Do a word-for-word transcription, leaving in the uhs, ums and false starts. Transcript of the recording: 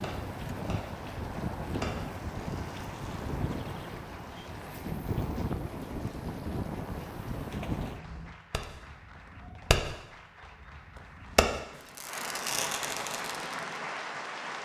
(no speech)